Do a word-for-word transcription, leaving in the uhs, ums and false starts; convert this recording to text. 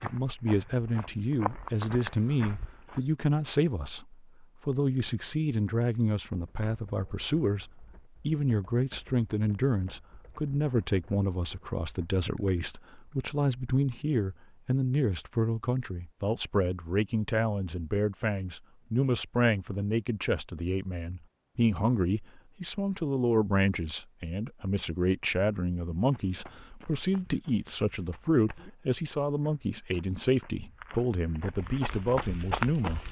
it must be as evident to you as it is to me that you cannot save us, for though you succeed in dragging us from the path of our pursuers, even your great strength and endurance could never take one of us across the desert waste which lies between here and the nearest fertile country." With outspread, raking talons and bared fangs, Numa sprang for the naked chest of the ape man. Being hungry, he swung to the lower branches and, amidst a great chattering of the monkeys, proceeded to eat such of the fruit as he saw the monkeys ate in safety. Told him that the beast above him was Numa.